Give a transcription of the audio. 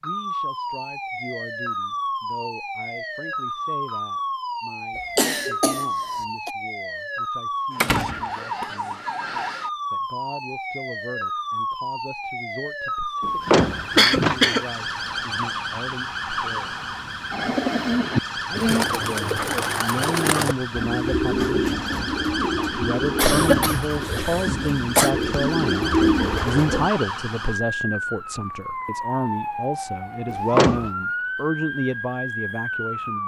We shall strive to do our duty, though I frankly say that my hope is not in this war, which I see that God will still avert it and cause us to resort to pacific means right is my ardent prayer. No man will deny the possibility. Whoever permanently holds Charleston in South Carolina is entitled to the possession of Fort Sumter. Its army also, it is well known, urgently advised the evacuation of